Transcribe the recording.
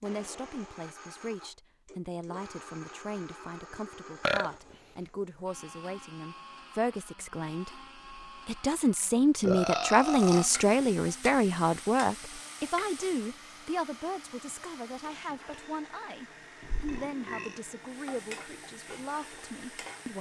When their stopping place was reached, and they alighted from the train to find a comfortable cart and good horses awaiting them, Fergus exclaimed, "It doesn't seem to me that travelling in Australia is very hard work. If I do, the other birds will discover that I have but one eye, and then how the disagreeable creatures will laugh at me."